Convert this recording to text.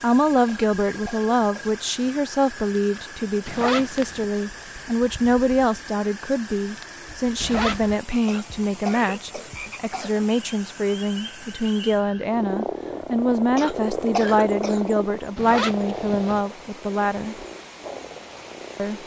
Alma loved Gilbert with a love which she herself believed to be purely sisterly, and which nobody else doubted could be, since she had been at pains to make a match (Exeter matron's phrasing) between Gil and Anna, and was manifestly delighted when Gilbert obligingly fell in love with the latter.